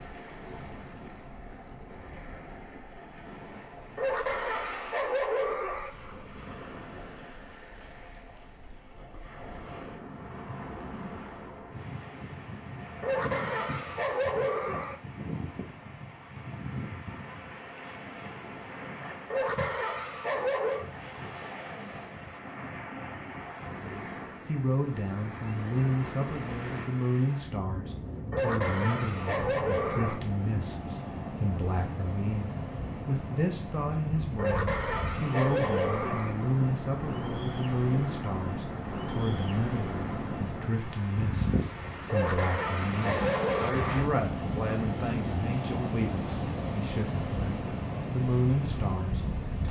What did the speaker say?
He rode down from the luminous upper world of the moon and stars toward the netherworld of drifting mists and black ravine. With this thought in his brain, he rode down from the luminous upper world of the moon and stars toward the netherworld of drifting mists and black ravine. There's Giraffe blabbing things that ain't your business, he shook his friend. The moon and stars